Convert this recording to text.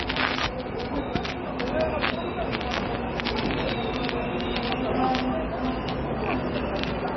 (no speech)